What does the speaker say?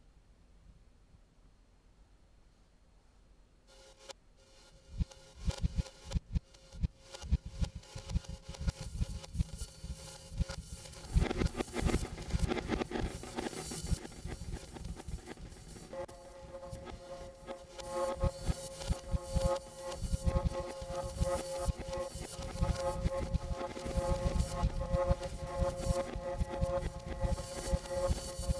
(no speech)